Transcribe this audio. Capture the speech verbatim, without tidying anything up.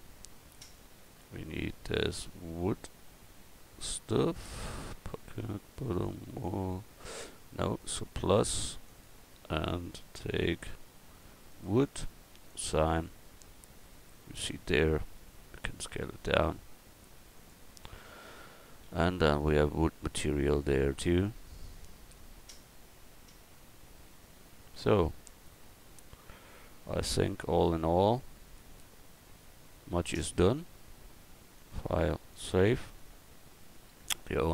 We need this wood stuff. Pocket, bottom, wall. No, so plus. And take wood, sign. You see there, we can scale it down. And then we have wood material there too. So, I think all in all, much is done. File, save.